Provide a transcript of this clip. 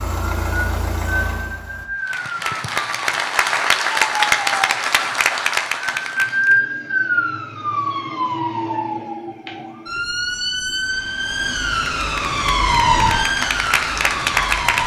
(no speech)